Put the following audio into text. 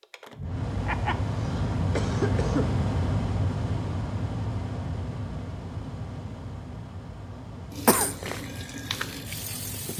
(no speech)